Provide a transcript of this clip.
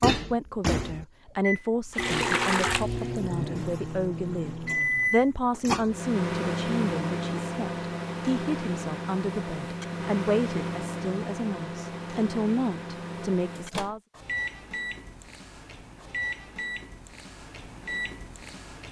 Off went Corvetto, and in 4 seconds was on the top of the mountain where the ogre lived. Then, passing unseen to the chamber in which he slept, he hid himself under the bed, and waited as still as a mouse, until night, to make the stars